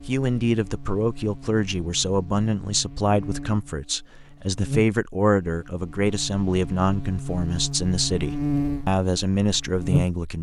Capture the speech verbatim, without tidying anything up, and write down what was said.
Few indeed of the parochial clergy were so abundantly supplied with comforts as the favorite orator of a great assembly of nonconformists in the city, have as a minister of the Anglican